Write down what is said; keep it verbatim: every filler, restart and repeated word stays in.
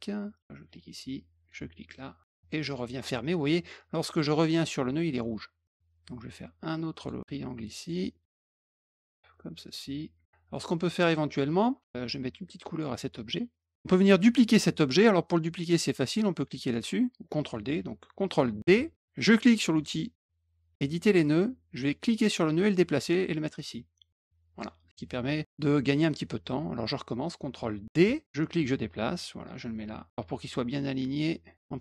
je clique ici, je clique là, et je reviens fermer. Vous voyez, lorsque je reviens sur le nœud, il est rouge. Donc je vais faire un autre triangle ici, comme ceci. Alors ce qu'on peut faire éventuellement, euh, je vais mettre une petite couleur à cet objet. On peut venir dupliquer cet objet. Alors pour le dupliquer, c'est facile, on peut cliquer là-dessus, contrôle D, donc contrôle D, je clique sur l'outil éditer les nœuds, je vais cliquer sur le nœud et le déplacer et le mettre ici. Voilà, ce qui permet de gagner un petit peu de temps. Alors je recommence, contrôle D, je clique, je déplace, voilà, je le mets là. Alors pour qu'il soit bien aligné, en